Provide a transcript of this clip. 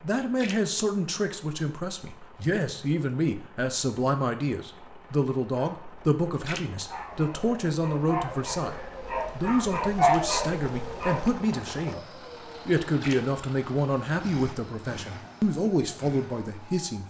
That man has certain tricks which impress me. Yes, even me, has sublime ideas. The little dog, the book of happiness, the torches on the road to Versailles. Those are things which stagger me and put me to shame. It could be enough to make one unhappy with the profession. He was always followed by the hissing